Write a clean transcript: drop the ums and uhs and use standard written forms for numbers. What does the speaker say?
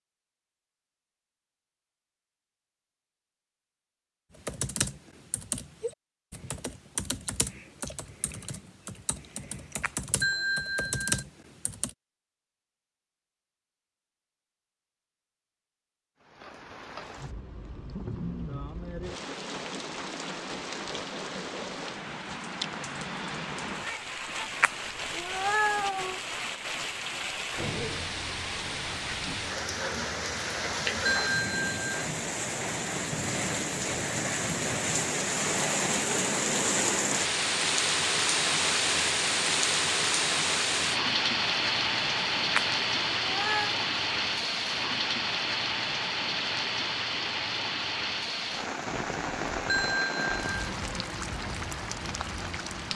(no speech)